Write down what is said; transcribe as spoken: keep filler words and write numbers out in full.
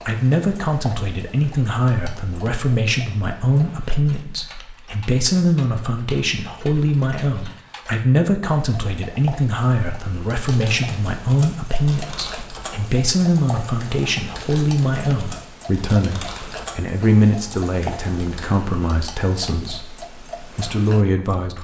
I've never contemplated anything higher than the reformation of my own opinions, and basing them on a foundation wholly my own. I've never contemplated anything higher than the reformation of my own opinions, and basing them on a foundation wholly my own. Returning, and every minute's delay tending to compromise Tellson's, Mister Lorry advised